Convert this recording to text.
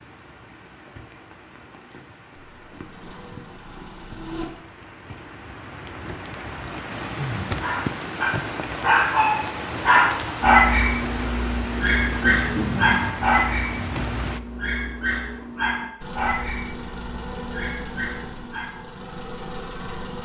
(no speech)